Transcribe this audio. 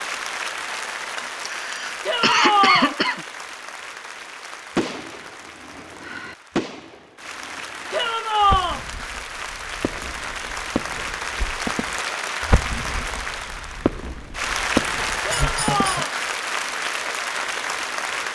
(no speech)